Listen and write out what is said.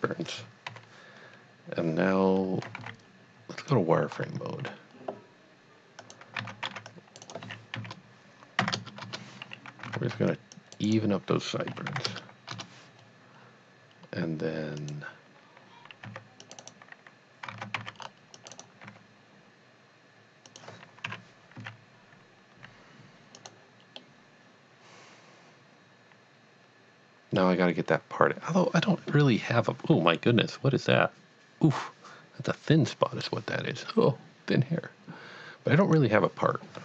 Burnt. And now let's go to wireframe mode. We're just going to even up those sideburns. And then now I got to get that part. Although I don't really have a... Oh my goodness, what is that? Oof, that's a thin spot is what that is. Oh, thin hair. But I don't really have a part.